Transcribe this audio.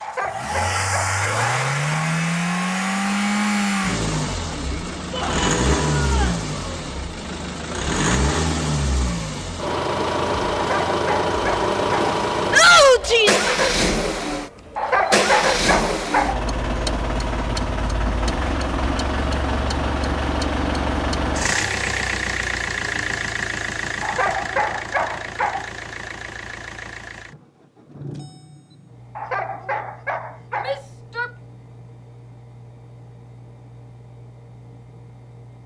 (no speech)